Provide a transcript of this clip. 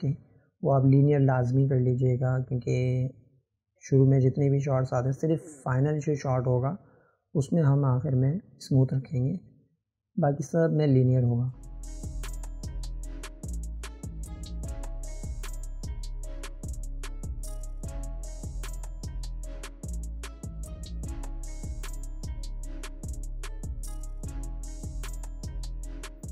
कि वो आप लीनियर लाजमी कर लीजिएगा, क्योंकि शुरू में जितने भी शॉट्स आते हैं सिर्फ फाइनल जो शॉट होगा उसमें हम आखिर में स्मूथ रखेंगे, बाकी सब में लीनियर होगा।